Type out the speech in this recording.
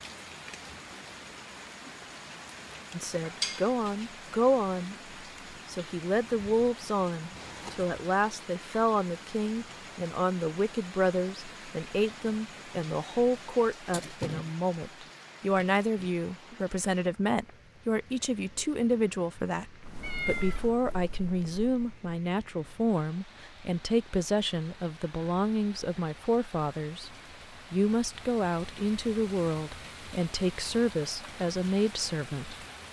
and said, "Go on, go on." So he led the wolves on, till at last they fell on the king and on the wicked brothers, and ate them and the whole court up in a moment. You are neither of you representative men. You are each of you too individual for that. But before I can resume my natural form and take possession of the belongings of my forefathers, you must go out into the world and take service as a maidservant.